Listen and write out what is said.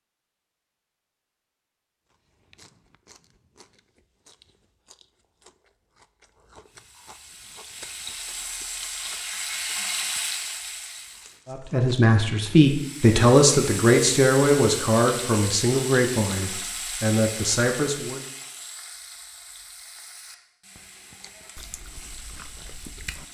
At his master's feet. They tell us that the great stairway was carved from a single grapevine, and that the cypress wood...